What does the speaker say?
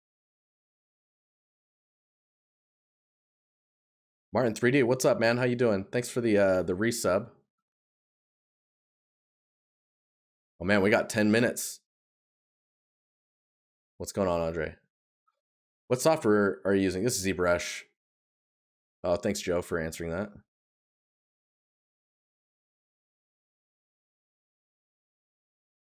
Martin 3D, what's up, man? How you doing? Thanks for the resub. Oh man, we got 10 minutes. What's going on, Andre? What software are you using? This is ZBrush. Oh, thanks, Joe, for answering that.